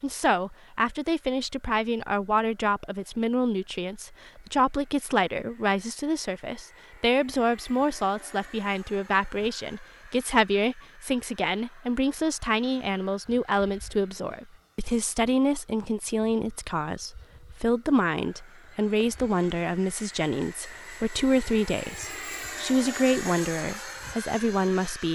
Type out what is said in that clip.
So, after they finish depriving our water drop of its mineral nutrients, the droplet gets lighter, rises to the surface, there absorbs more salts left behind through evaporation, gets heavier, sinks again, and brings those tiny animals new elements to absorb. With his steadiness in concealing its cause, filled the mind, and raised the wonder of Mrs. Jennings for 2 or 3 days. She was a great wonderer, as everyone must be